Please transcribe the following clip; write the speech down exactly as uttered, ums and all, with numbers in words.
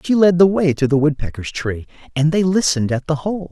He led the way to the woodpecker's tree, and they listened at the hole.